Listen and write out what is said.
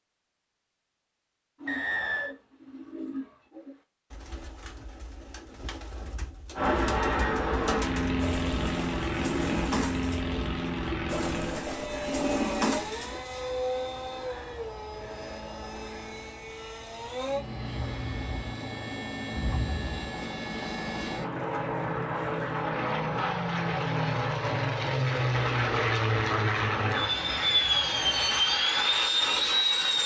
(no speech)